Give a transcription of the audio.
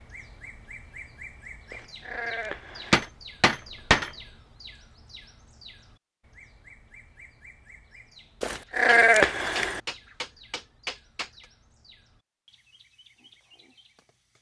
(no speech)